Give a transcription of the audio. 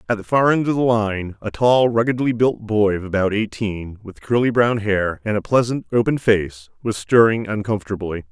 At the far end of the line, a tall, ruggedly built boy of about 18, with curly brown hair and a pleasant, open face, was stirring uncomfortably.